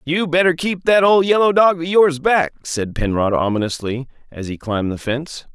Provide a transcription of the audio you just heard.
"You better keep that old yellow dog of yours back," said Penrod ominously as he climbed the fence.